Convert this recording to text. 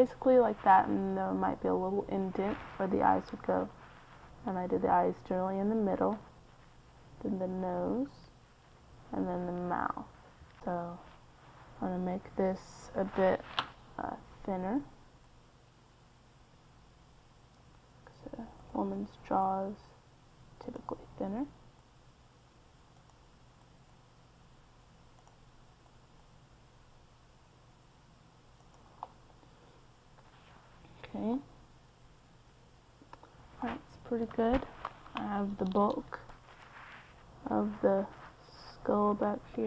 basically like that, and there might be a little indent where the eyes would go. And I did the eyes generally in the middle, then the nose, and then the mouth. So I'm going to make this a bit thinner. So a woman's jaw is typically thinner. Okay. Alright, it's pretty good. I have the bulk of the skull back here.